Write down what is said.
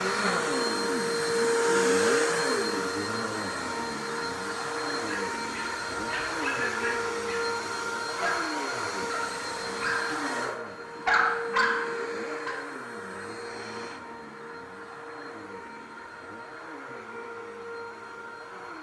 (no speech)